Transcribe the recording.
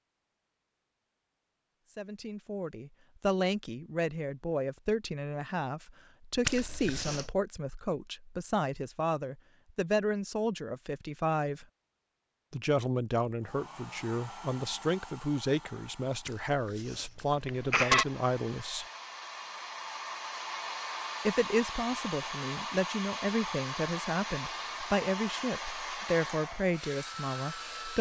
1740, the lanky, red-haired boy of 13 1/2 took his seat on the Portsmouth coach beside his father, the veteran soldier of 55. The gentleman down in Hertfordshire, on the strength of whose acres Master Harry is flaunting it about in idleness. If it is possible for me, let you know everything that has happened, by every ship. Therefore pray, dearest mamma,